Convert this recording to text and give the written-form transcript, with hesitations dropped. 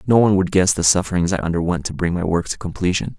No one would guess the sufferings I underwent to bring my work to completion.